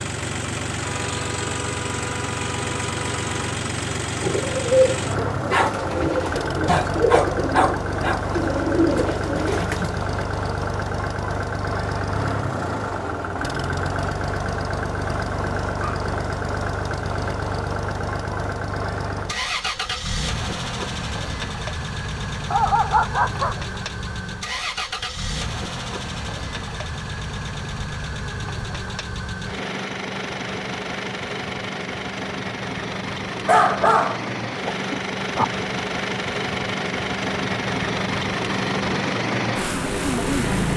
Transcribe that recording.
(no speech)